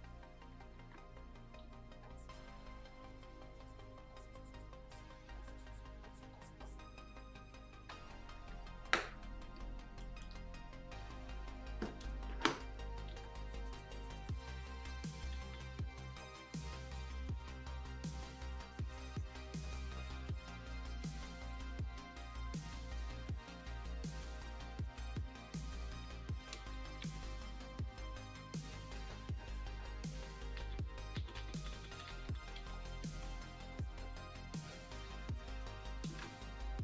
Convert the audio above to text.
(no speech)